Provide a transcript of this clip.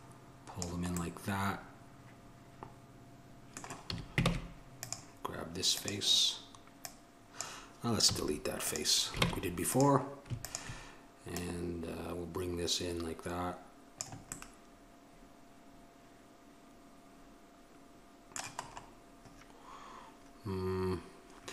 Pull them in like that. Grab this face. Now let's delete that face like we did before. And we'll bring this in like that.